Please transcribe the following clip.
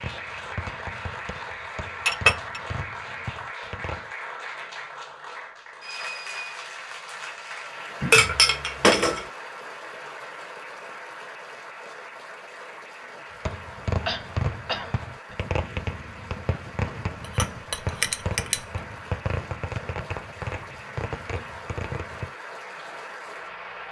(no speech)